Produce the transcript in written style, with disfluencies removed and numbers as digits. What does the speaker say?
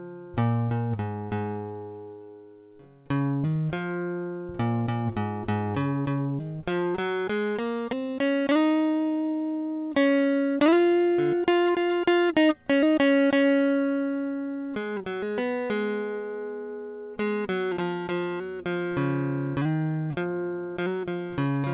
(no speech)